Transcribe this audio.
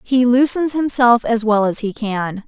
He loosens himself as well as he can.